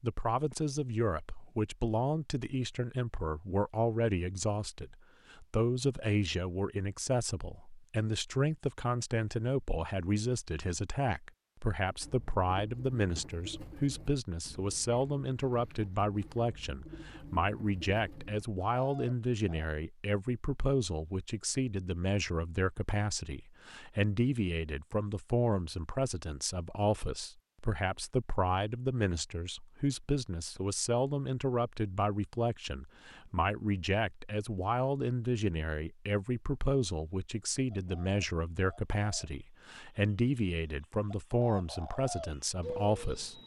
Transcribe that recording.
The provinces of Europe, which belonged to the Eastern Emperor, were already exhausted. Those of Asia were inaccessible, and the strength of Constantinople had resisted his attack. Perhaps the pride of the ministers, whose business was seldom interrupted by reflection, might reject as wild and visionary every proposal which exceeded the measure of their capacity, and deviated from the forms and precedents of office. Perhaps the pride of the ministers, whose business was seldom interrupted by reflection, might reject as wild and visionary every proposal which exceeded the measure of their capacity, and deviated from the forms and precedents of office.